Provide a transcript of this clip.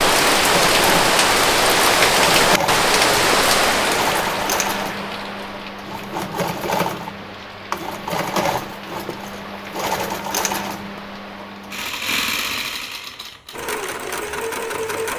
(no speech)